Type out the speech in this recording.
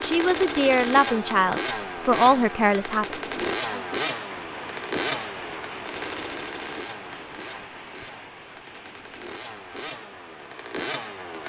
She was a dear, loving child, for all her careless habits.